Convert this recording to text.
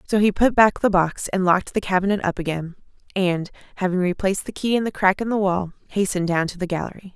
So he put back the box and locked the cabinet up again, and, having replaced the key in the crack in the wall, hastened down to the gallery.